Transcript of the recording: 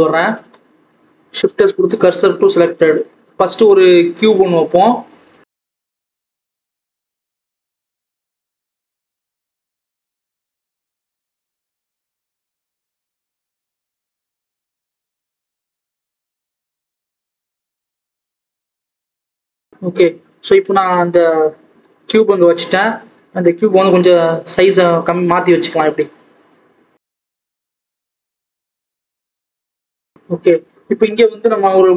போறேன் shift s கொடுத்து cursor to selected first ஒரு cube ஒன்னு வைப்போம் ஓகே சோ இப்போ நான் அந்த கியூப் அங்க வச்சிட்டேன் அந்த கியூப் வந்து கொஞ்சம் சைஸ் கம்மி மாத்தி வச்சுக்கலாம் இப்படி ஓகே இப்போ இங்க வந்து நம்ம ஒரு